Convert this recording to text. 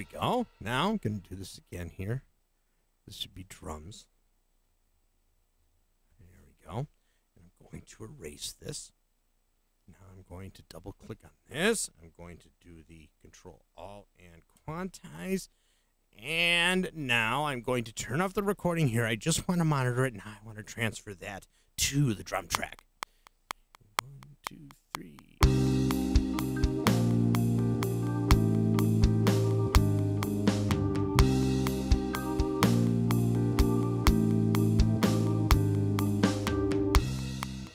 we go. Now I'm going to do this again here. This should be drums. There we go. And I'm going to erase this. Now I'm going to double click on this. I'm going to do the Control-Alt and quantize. And now I'm going to turn off the recording here. I just want to monitor it. Now I want to transfer that to the drum track. 1, 2, 3.